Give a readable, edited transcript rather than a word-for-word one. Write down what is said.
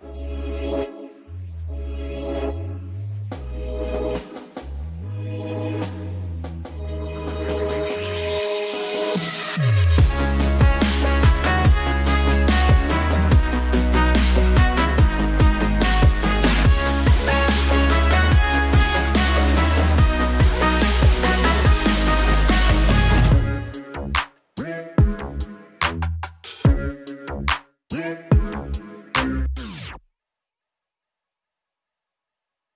(no speech)